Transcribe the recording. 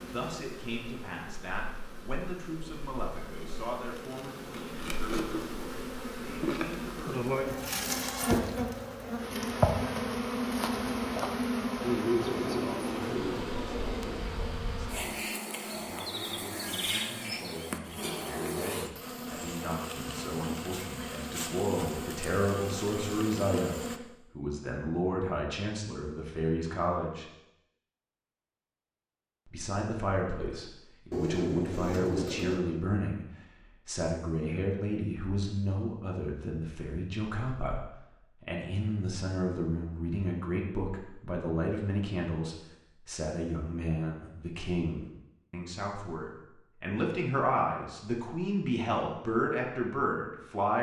Thus it came to pass that, when the troops of Maleficus saw their former terrible sorcerer Uzziah, who was then Lord High Chancellor of the Fairies' College. Beside the fireplace, in which a wood fire was cheerily burning, sat a gray-haired lady who was no other than the fairy Jocapa, and in the center of the room, reading a great book by the light of many candles, sat a young man, the king, looking southward. And lifting her eyes, the queen beheld bird after bird fly